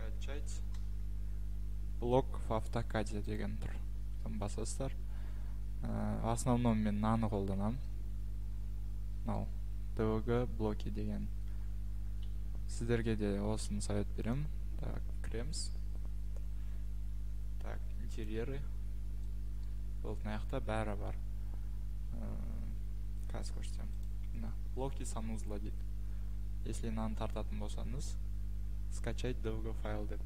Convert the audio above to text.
Скачать блок в автокаде деген тұр. Басасыздар. В основном мен наны қолданам. DVG блоки деген. Сіздерге де осыны совет берем. Так, кіреміз. Так, интерьеры. Болтын аяқта бәрі бар. Қазір көрсетем. Блоки санузла дейді. Если наны тартатын болсаңыз, скачать DVG файл деп